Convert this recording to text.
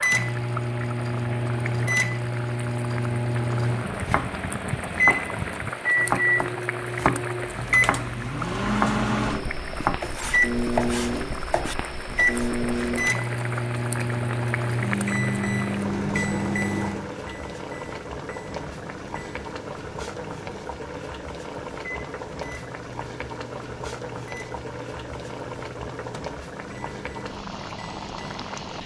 (no speech)